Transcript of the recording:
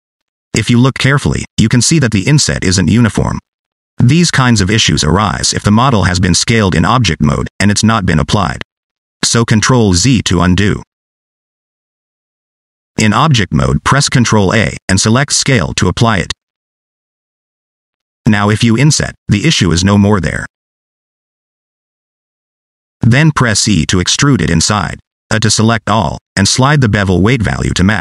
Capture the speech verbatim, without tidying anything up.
If you look carefully, you can see that the inset isn't uniform. These kinds of issues arise if the model has been scaled in object mode and it's not been applied. So control Z to undo. In object mode, press control A and select Scale to apply it. Now if you inset, the issue is no more there. Then press E to extrude it inside, A to select all, and slide the bevel weight value to match.